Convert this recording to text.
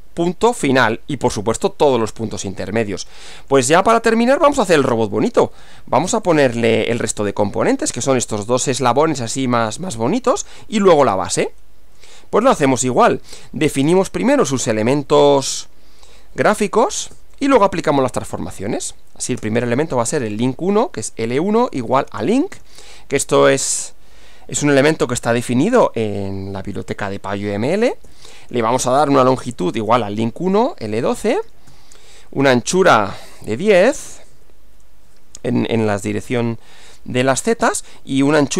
punto final y por supuesto todos los puntos intermedios. Pues ya para terminar vamos a hacer el robot bonito. Vamos a ponerle el resto de componentes, que son estos dos eslabones así más bonitos, y luego la base. Pues lo hacemos igual. Definimos primero sus elementos gráficos y luego aplicamos las transformaciones. Así el primer elemento va a ser el link 1, que es L1 igual a link, que esto es un elemento que está definido en la biblioteca de PyUML. Le vamos a dar una longitud igual al link 1, L12, una anchura de 10 en la dirección de las zetas y una anchura